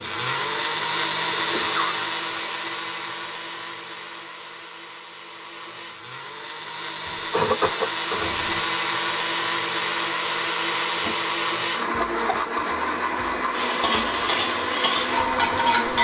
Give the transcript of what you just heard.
(no speech)